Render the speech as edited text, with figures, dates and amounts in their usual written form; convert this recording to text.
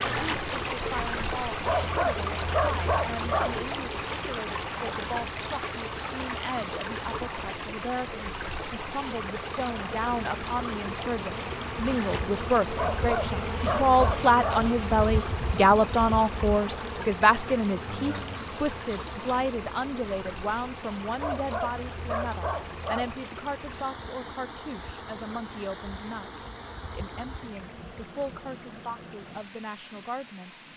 The ball struck the extreme edge of the upper part of the barricade and crumbled the stone down upon the insurgent, mingled with bursts of grape shots. He crawled flat on his belly, galloped on all fours, took his basket in his teeth, twisted, glided, undulated, wound from one dead body to another, and emptied the cartridge box or cartouche as a monkey opens a mouth. In emptying the full cartridge boxes of the National Guardsmen,